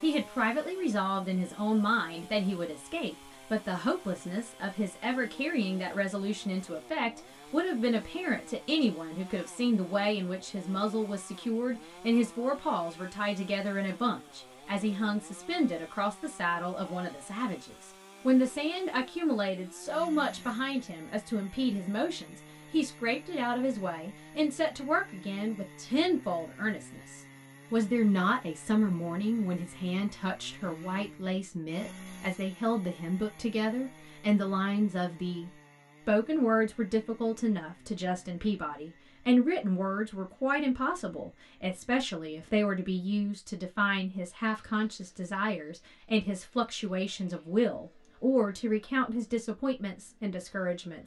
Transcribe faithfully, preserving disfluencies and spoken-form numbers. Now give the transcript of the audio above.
He had privately resolved in his own mind that he would escape, but the hopelessness of his ever carrying that resolution into effect would have been apparent to anyone who could have seen the way in which his muzzle was secured and his four paws were tied together in a bunch, as he hung suspended across the saddle of one of the savages. When the sand accumulated so much behind him as to impede his motions, he scraped it out of his way and set to work again with tenfold earnestness. Was there not a summer morning when his hand touched her white lace mitt as they held the hymn book together, and the lines of the spoken words were difficult enough to Justin Peabody, and written words were quite impossible, especially if they were to be used to define his half-conscious desires and his fluctuations of will, or to recount his disappointments and discouragements